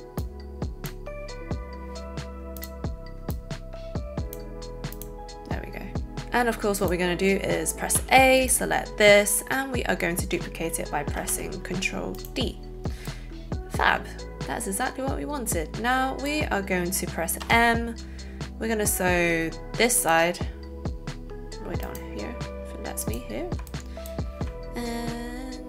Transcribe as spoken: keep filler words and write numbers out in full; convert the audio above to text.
There we go. And of course what we're going to do is press A, select this, and we are going to duplicate it by pressing Control D. Fab, that's exactly what we wanted. Now we are going to press M. We're going to sew this side way down here, if it lets me here. And